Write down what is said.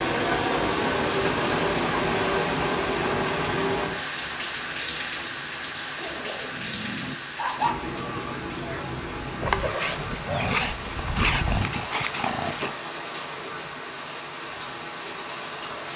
(no speech)